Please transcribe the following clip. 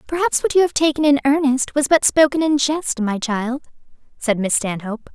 Perhaps what you have taken in earnest was but spoken in jest, my child, said Miss Stanhope.